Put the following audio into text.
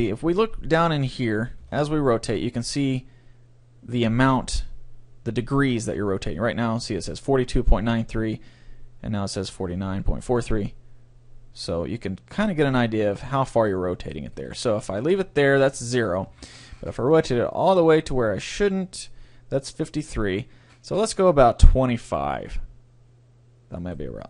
If we look down in here, as we rotate, you can see the amount, the degrees that you're rotating. Right now, see it says 42.93, and now it says 49.43. So you can kind of get an idea of how far you're rotating it there. So if I leave it there, that's 0. But if I rotate it all the way to where I shouldn't, that's 53. So let's go about 25. That might be around.